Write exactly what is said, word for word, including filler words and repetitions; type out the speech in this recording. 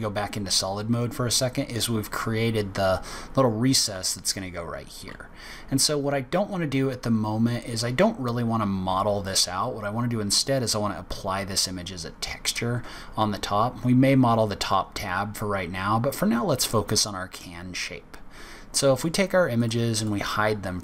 go back into solid mode for a second, is we've created the little recess that's going to go right here. And so what I don't want to do at the moment is I don't really want to model this out. What I want to do instead is I want to apply this image as a texture on the top. We may model the top tab for right now, but for now let's focus on our can shape. So if we take our images and we hide them